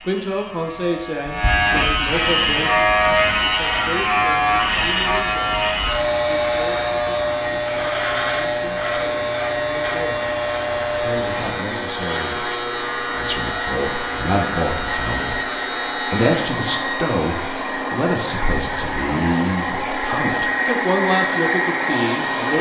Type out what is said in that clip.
Quinto Conseil said there is no population. It's a state where human resources displace participants in nation state economic growth. Trade is not necessary. Answer me, Paul. Not always, however. And as to the stow, let us suppose it to be permanent. He took one last look at the sea,